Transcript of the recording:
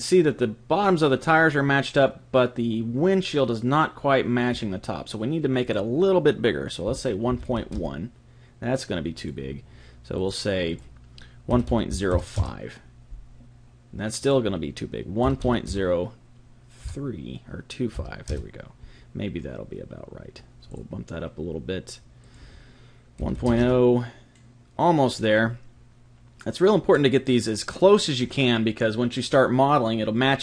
see that the bottoms of the tires are matched up, but the windshield is not quite matching the top. So we need to make it a little bit bigger. So let's say 1.1. That's going to be too big. So we'll say 1.05. That's still going to be too big. 1.03 or 25. There we go. Maybe that'll be about right. So we'll bump that up a little bit. 1.0. Almost there. It's real important to get these as close as you can, because once you start modeling, it'll match